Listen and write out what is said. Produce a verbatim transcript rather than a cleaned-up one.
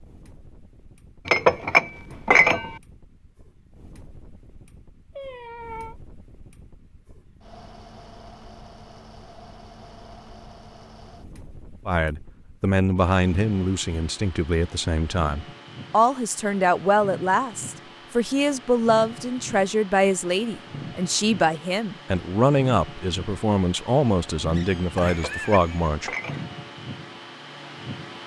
Fired, the men behind him loosing instinctively at the same time. All has turned out well at last, for he is beloved and treasured by his lady, and she by him. And running up is a performance almost as undignified as the Frog March.